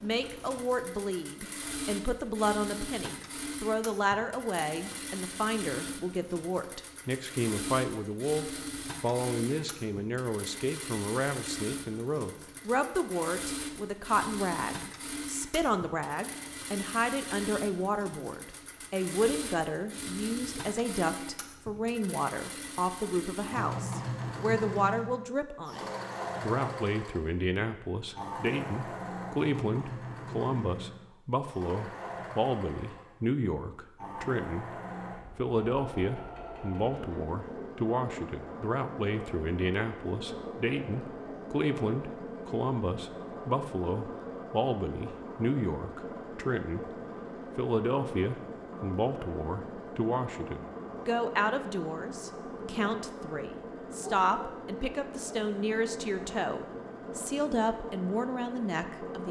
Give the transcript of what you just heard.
Make a wart bleed and put the blood on a penny. Throw the latter away and the finder will get the wart. Next came a fight with a wolf. Following this came a narrow escape from a rattlesnake in the road. Rub the wart with a cotton rag. Spit on the rag and hide it under a waterboard, a wooden gutter used as a duct for rainwater off the roof of a house, where the water will drip on it. The route lay through Indianapolis, Dayton, Cleveland, Columbus, Buffalo, Albany, New York, Trenton, Philadelphia, and Baltimore to Washington. The route lay through Indianapolis, Dayton, Cleveland, Columbus, Buffalo, Albany, New York, Trenton, Philadelphia, and Baltimore to Washington. Go out of doors, count 3, stop, and pick up the stone nearest to your toe, sealed up and worn around the neck of the